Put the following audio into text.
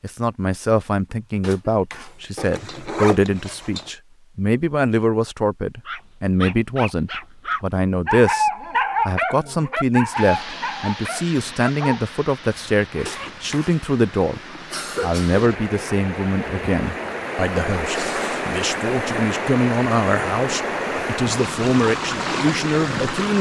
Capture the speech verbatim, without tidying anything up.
"It's not myself I'm thinking about," she said, goaded into speech. Maybe my liver was torpid, and maybe it wasn't. But I know this. I have got some feelings left, and to see you standing at the foot of that staircase, shooting through the door, I'll never be the same woman again. Cried the host. "Misfortune is coming on our house. It is the former executioner of Bethune